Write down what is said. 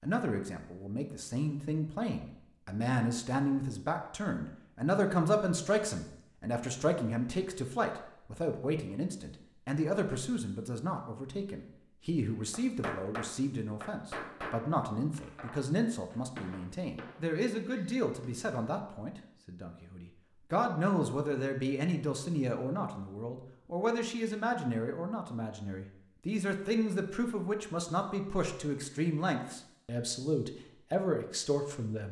Another example will make the same thing plain. A man is standing with his back turned. Another comes up and strikes him, and after striking him takes to flight, without waiting an instant, and the other pursues him but does not overtake him. He who received the blow received an offense, but not an insult, because an insult must be maintained. There is a good deal to be said on that point, said Don Quixote. God knows whether there be any Dulcinea or not in the world, or whether she is imaginary or not imaginary. These are things the proof of which must not be pushed to extreme lengths. Absolute. Ever extort from them